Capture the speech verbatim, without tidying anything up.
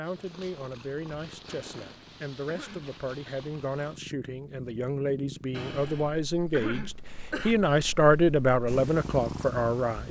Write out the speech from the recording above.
mounted me on a very nice chestnut, and the rest of the party having gone out shooting and the young ladies being otherwise engaged, he and I started about eleven o'clock for our ride.